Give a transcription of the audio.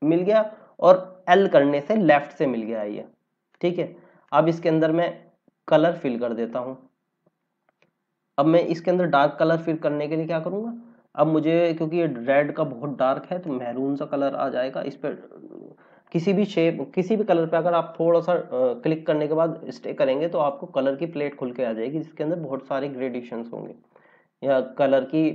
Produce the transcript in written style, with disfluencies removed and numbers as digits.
मिल गया और एल करने से लेफ्ट से मिल गया ये, ठीक है। अब इसके अंदर मैं कलर फिल कर देता हूं। अब मैं इसके अंदर डार्क कलर फिल करने के लिए क्या करूंगा, अब मुझे क्योंकि ये रेड का बहुत डार्क है तो मैरून सा कलर आ जाएगा। इस पर किसी भी शेप किसी भी कलर पे अगर आप थोड़ा सा क्लिक करने के बाद स्टे करेंगे तो आपको कलर की प्लेट खुल के आ जाएगी जिसके अंदर बहुत सारे ग्रेडेशंस होंगे या कलर की